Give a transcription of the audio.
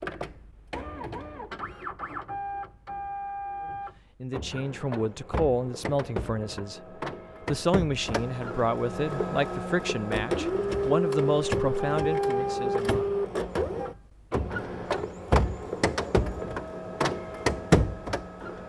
in the change from wood to coal in the smelting furnaces. The sewing machine had brought with it, like the friction match, one of the most profound influences in life.